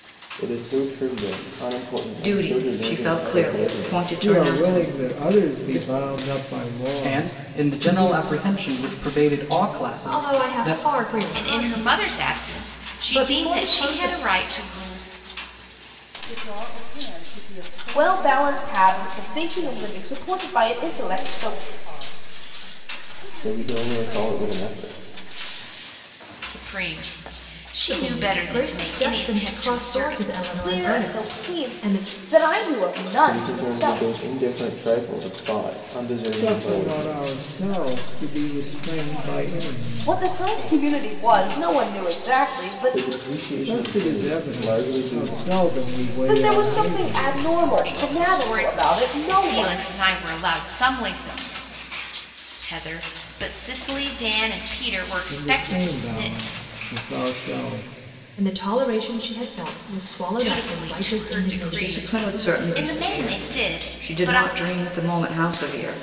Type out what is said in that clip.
It is so trivial, unimportant. Duty, she felt clearly, pointed to her nurses. You are willing that others be bound up by law. And, in the general apprehension which pervaded all classes, although I have far greater. And in her mother's absence, she deemed that she had a right to rules. Well-balanced habits of thinking and living supported by an intellect so... So you can only recall it with an effort. Supreme. She knew better than to make any attempt to assert it. Clear and so clean that I knew of none for myself. Those indifferent trifles of thought, undeserving of not ourselves to be restrained by him. What the science community was, no one knew exactly, but the depreciation of evidence largely due to seldom we weigh. But there was something abnormal, fanatical about it. No one. Felix and I were allowed some with them. Tether, but Cicely, Dan, and Peter were expected to submit. And the toleration she had felt was swallowed up in righteous indignation. In the main, they did. She did not dream at the moment how severe.